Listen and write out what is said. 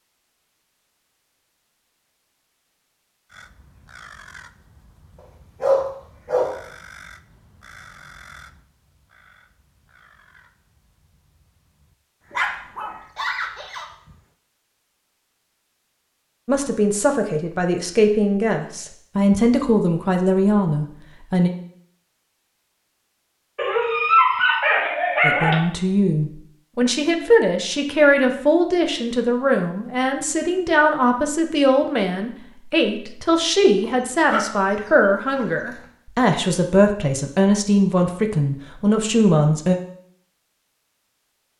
Must have been suffocated by the escaping gas. I intend to call them Kreisleriana, and them to you. When she had finished, she carried a full dish into the room, and, sitting down opposite the old man, ate till she had satisfied her hunger. Asch was the birthplace of Ernestine von Fricken, one of Schumann's